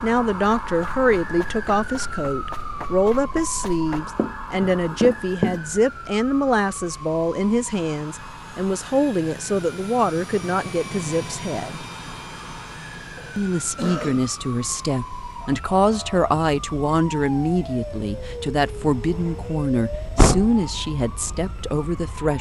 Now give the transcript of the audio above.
Now the doctor hurriedly took off his coat, rolled up his sleeves, and in a jiffy had Zip and the molasses ball in his hands and was holding it so that the water could not get to Zip's head. Fearless eagerness to her step, and caused her eye to wander immediately to that forbidden corner soon as she had stepped over the threshold.